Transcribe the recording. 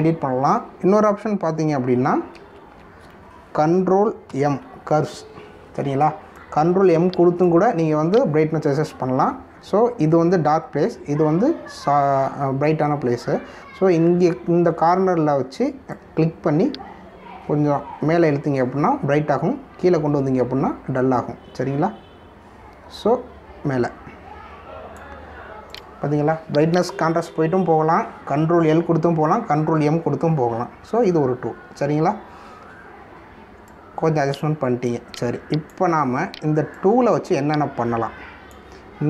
Edit பண்ணலாம். இன்னொரு option பார்த்தீங்க அப்படின்னா கண்ட்ரோல் M கர்வ்ஸ், சரிங்களா? கண்ட்ரோல் M கொடுத்தும் கூட நீங்கள் வந்து பிரைட்னஸ் அட்ஜஸ்ட் பண்ணலாம். ஸோ இது வந்து டார்க் பிளேஸ், இது வந்து பிரைட்டான பிளேஸு. ஸோ இங்கே இந்த கார்னரில் வச்சு கிளிக் பண்ணி கொஞ்சம் மேலே இழுத்தீங்க அப்படின்னா பிரைட் ஆகும், கீழே கொண்டு வந்தீங்க அப்படின்னா டல் ஆகும், சரிங்களா? ஸோ மேலே பார்த்தீங்களா, பிரைட்னஸ் கான்ட்ராஸ்ட் போய்ட்டும் போகலாம், கண்ட்ரோல் L கொடுத்தும் போகலாம், கண்ட்ரோல் M கொடுத்தும் போகலாம். ஸோ இது ஒரு டூல், சரிங்களா? கொஞ்சம் அட்ஜஸ்ட்மெண்ட் பண்ணிட்டீங்க. சரி, இப்போ நாம் இந்த டூலை வச்சு என்னென்ன பண்ணலாம்?